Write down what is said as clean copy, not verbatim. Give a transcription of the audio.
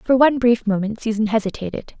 For one brief moment, Susan hesitated.